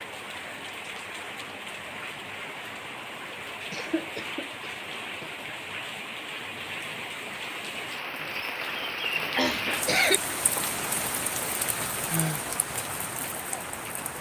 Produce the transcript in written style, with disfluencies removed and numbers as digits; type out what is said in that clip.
(no speech)